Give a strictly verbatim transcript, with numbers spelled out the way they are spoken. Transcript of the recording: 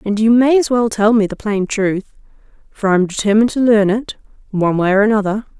and you may as well tell me the plain truth, for I'm determined to learn it, one way or another.